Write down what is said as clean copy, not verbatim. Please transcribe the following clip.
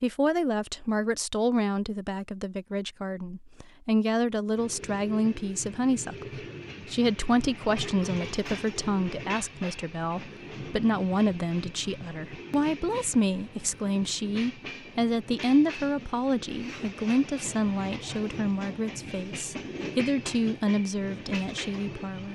Before they left, Margaret stole round to the back of the vicarage garden and gathered a little straggling piece of honeysuckle. She had 20 questions on the tip of her tongue to ask Mr. Bell, but not one of them did she utter. "Why, bless me!" exclaimed she, as at the end of her apology a glint of sunlight showed her Margaret's face, hitherto unobserved in that shady parlor.